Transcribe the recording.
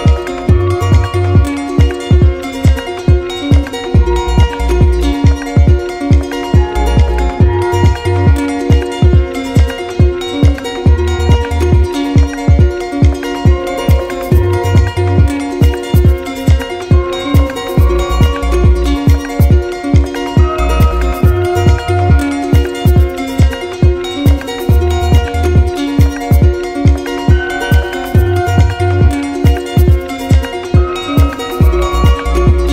(no speech)